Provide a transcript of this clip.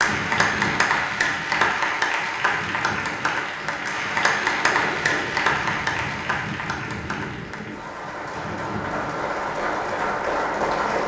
(no speech)